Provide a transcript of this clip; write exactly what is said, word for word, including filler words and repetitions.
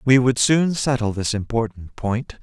We would soon settle this important point